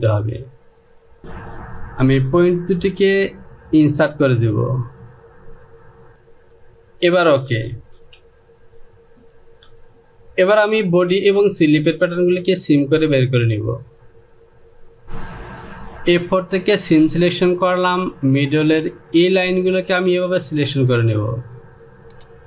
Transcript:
হবে। আমি পয়েন্ট দুটিকে ইনসার্ট করে দেব। এবার ওকে। এবার আমি বডি এবং স্লিপের প্যাটার্নগুলিকে সিম করে বের করে নিব। A4 থেকে সিম সিলেকশন করলাম, মিডলের এই লাইনগুলোকে আমি এভাবে সিলেকশন করে নেব।